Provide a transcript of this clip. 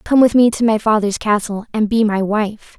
Come with me to my father's castle and be my wife.